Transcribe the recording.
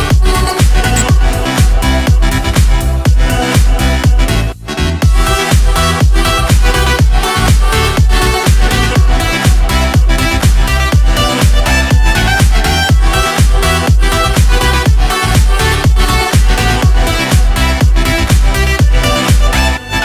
(no speech)